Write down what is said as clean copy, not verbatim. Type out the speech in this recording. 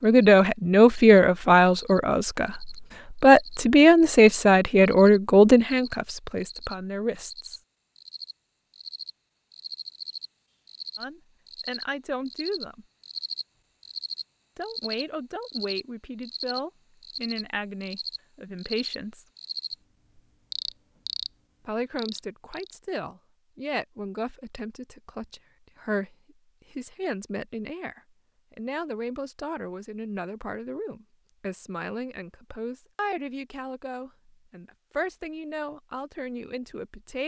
for Godot had no fear of Files or Ozka. But to be on the safe side, he had ordered golden handcuffs placed upon their wrists. And I don't do them. Don't wait, oh don't wait, repeated Phil, in an agony of impatience. Polychrome stood quite still, yet when Guff attempted to clutch her, his hands met in air, and now the Rainbow's daughter was in another part of the room, as smiling and composed. Tired of you, Calico, and the first thing you know, I'll turn you into a potato.